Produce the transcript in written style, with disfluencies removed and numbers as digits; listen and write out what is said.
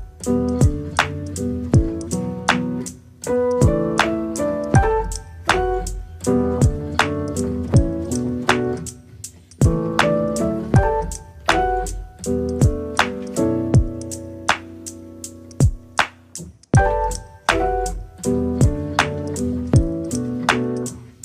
(no speech)